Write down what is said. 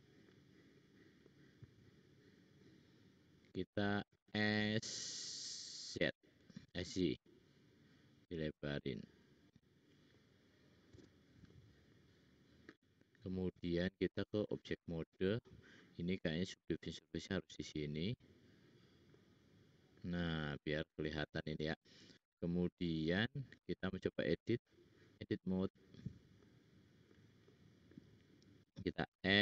Kita SC dilebarin. Kemudian kita ke objek mode. Ini kayaknya subdivision surface harus di sini. Nah, biar kelihatan ini ya. Kemudian kita mencoba edit mode. Kita